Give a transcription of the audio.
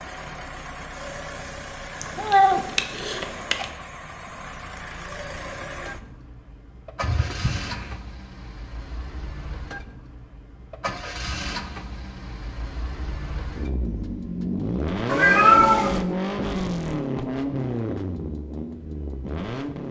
(no speech)